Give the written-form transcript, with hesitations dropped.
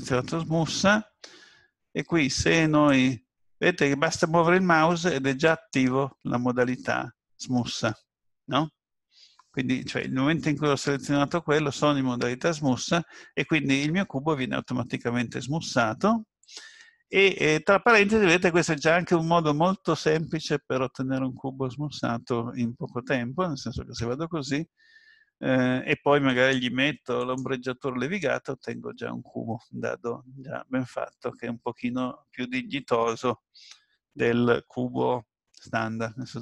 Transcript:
la trasmossa, e qui se noi, vedete che basta muovere il mouse ed è già attivo la modalità smussa, no? Quindi cioè, il momento in cui ho selezionato quello sono in modalità smussa e quindi il mio cubo viene automaticamente smussato. E tra parentesi, vedete, questo è già anche un modo molto semplice per ottenere un cubo smussato in poco tempo, nel senso che se vado così e poi magari gli metto l'ombreggiatura levigata, ottengo già un cubo, un dado già ben fatto, che è un pochino più dignitoso del cubo standard.